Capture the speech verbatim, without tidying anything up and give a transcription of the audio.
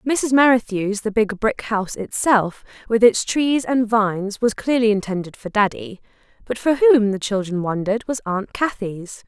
Missus Merrithews, the big brick house itself, with its trees and vines, was clearly intended for Daddy, but for whom, the children wondered, was Aunt Cathy's?